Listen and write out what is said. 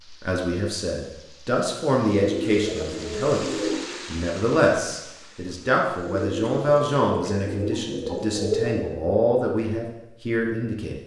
as we have said, does form the education of the intelligence. Nevertheless, it is doubtful whether Jean Valjean was in a condition to disentangle all that we have here indicated.